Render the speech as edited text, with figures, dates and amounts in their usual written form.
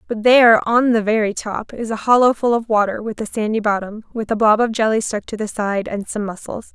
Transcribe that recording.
But there, on the very top, is a hollow full of water with a sandy bottom, with a blob of jelly stuck to the side and some mussels.